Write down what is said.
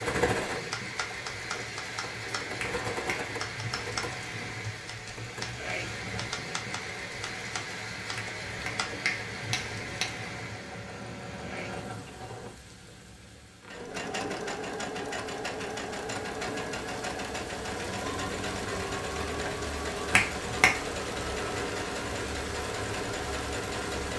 (no speech)